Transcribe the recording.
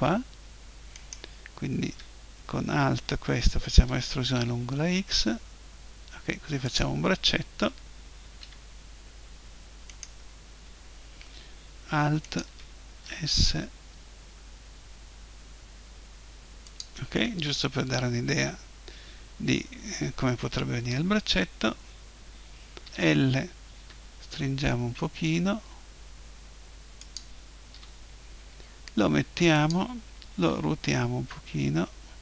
qua, quindi con Alt questo facciamo estrusione lungo la X, ok, così facciamo un braccetto, Alt S, ok, giusto per dare un'idea di come potrebbe venire il braccetto. L stringiamo un pochino, lo mettiamo, lo ruotiamo un pochino,